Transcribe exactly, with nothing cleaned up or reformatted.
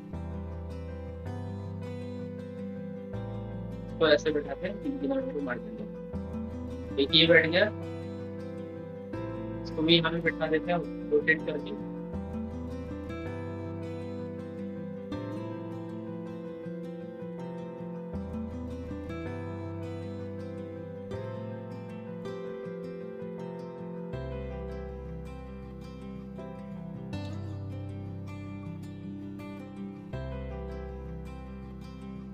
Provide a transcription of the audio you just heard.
तो ऐसे बैठा के तीन किलोमीटर को मार देंगे। एक ये बैठ गया, इसको भी हमें बैठा देते हैं रोटेट करके।